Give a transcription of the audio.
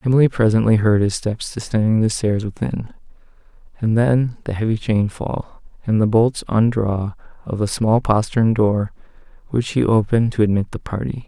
Emily presently heard his steps descending the stairs within, and then the heavy chain fall, and the bolts undraw of a small postern door, which he opened to admit the party.